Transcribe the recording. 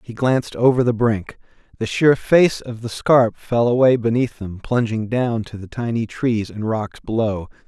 He glanced over the brink. The sheer face of the scarp fell away beneath them, plunging down to the tiny trees and rocks below,